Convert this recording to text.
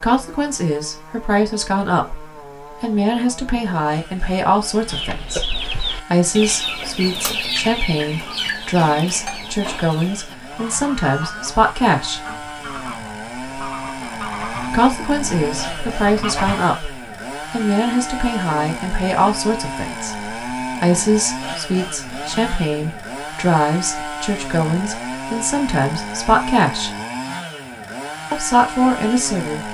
Consequence is, her price has gone up, and man has to pay high and pay all sorts of things. Ices, sweets, champagne, drives, church-goings, and sometimes spot cash. Consequence is, her price has gone up, and man has to pay high and pay all sorts of things. Ices, sweets, champagne, drives, church-goings, and sometimes spot cash. Sought for and asserted